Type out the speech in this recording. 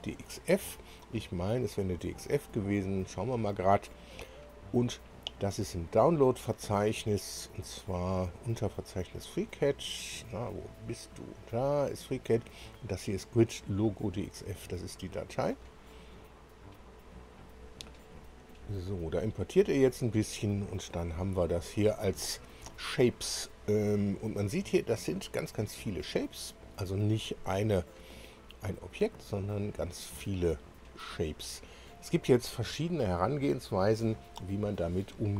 DXF. Ich meine, es wäre eine DXF gewesen. Schauen wir mal gerade. Und das ist ein Download-Verzeichnis. Und zwar unter Verzeichnis FreeCAD. Na, wo bist du? Da ist FreeCAD. Und das hier ist Grid Logo DXF. Das ist die Datei. So, da importiert er jetzt ein bisschen. Und dann haben wir das hier als Shapes. Und man sieht hier, das sind ganz, ganz viele Shapes. Also nicht ein Objekt, sondern ganz viele Shapes. Es gibt jetzt verschiedene Herangehensweisen, wie man damit umgeht.